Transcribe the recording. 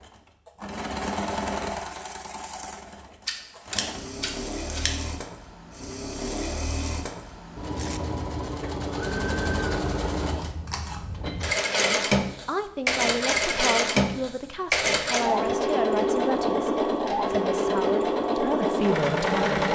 "I think I will let Papa take you over the castle, while I rest here and write some letters," said Mrs. Howard, rather feeble at the time.